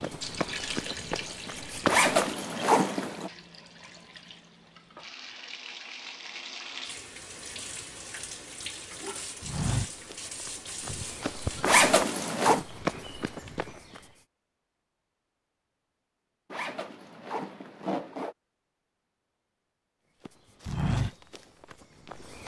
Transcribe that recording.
(no speech)